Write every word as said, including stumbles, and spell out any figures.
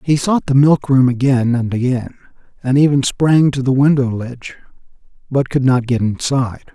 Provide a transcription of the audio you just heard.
He sought the milk-room again and again, and even sprang to the window ledge, but could not get inside.